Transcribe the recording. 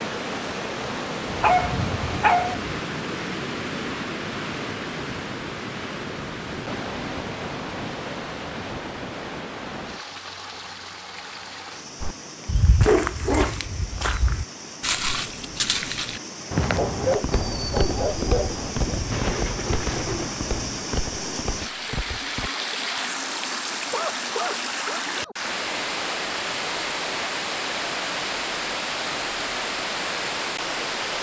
(no speech)